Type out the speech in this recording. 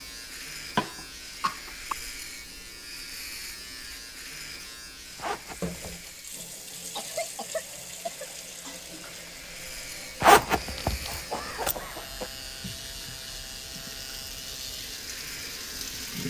(no speech)